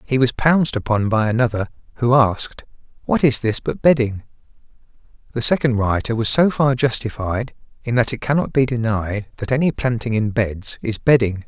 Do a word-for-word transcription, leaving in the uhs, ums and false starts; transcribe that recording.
he was pounced upon by another, who asked, "What is this but bedding?" The second writer was so far justified in that it cannot be denied that any planting in beds is bedding,